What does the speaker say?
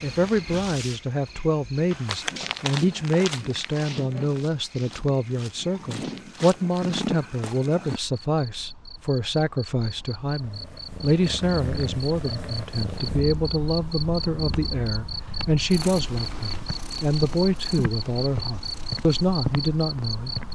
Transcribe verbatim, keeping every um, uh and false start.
If every bride is to have twelve maidens, and each maiden to stand on no less than a twelve-yard circle, what modest temple will ever suffice for a sacrifice to Hymen? Lady Sarah is more than content to be able to love the mother of the heir, and she does love her, and the boy too with all her heart. It was not, he did not know it,